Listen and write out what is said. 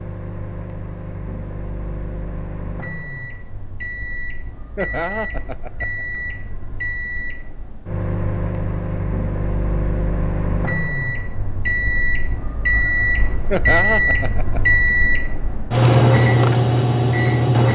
(no speech)